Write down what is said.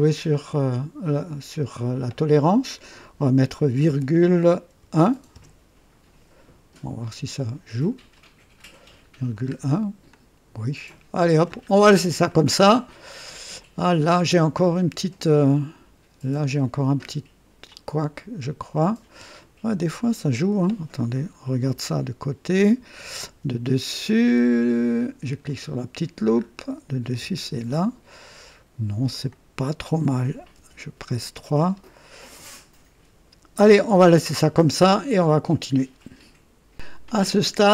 Sur la tolérance, on va mettre virgule 1. On va voir si ça joue. Virgule 1. Oui. Allez hop, on va laisser ça comme ça. Ah, là j'ai encore une petite... là j'ai encore un petit couac, je crois. Ah, des fois ça joue. Hein. Attendez, on regarde ça de côté. De dessus, je clique sur la petite loupe. De dessus c'est là. Non, c'est pas trop mal. Je presse 3. Allez, on va laisser ça comme ça et on va continuer. À ce stade,